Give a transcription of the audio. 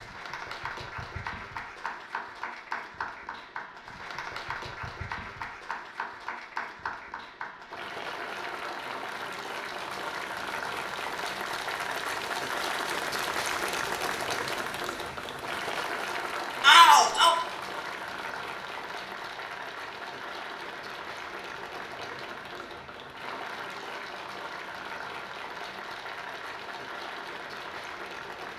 (no speech)